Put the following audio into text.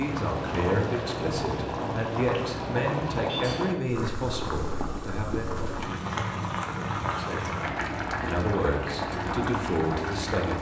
These are clear and explicit, and yet men take every means possible to have their doctrine contradicted or upset. In other words, to defraud the state.